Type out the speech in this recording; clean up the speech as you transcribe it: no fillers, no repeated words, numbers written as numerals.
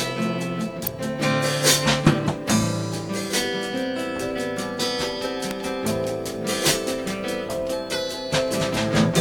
(no speech)